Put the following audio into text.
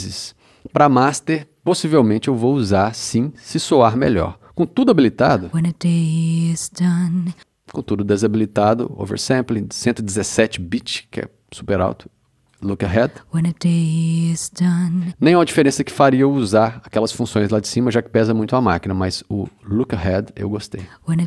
Para Master, possivelmente eu vou usar sim, se soar melhor. Com tudo habilitado, com tudo desabilitado, oversampling, 117 bit, que é super alto. Look ahead. Nem é uma diferença que faria eu usar aquelas funções lá de cima, já que pesa muito a máquina, mas o look ahead eu gostei.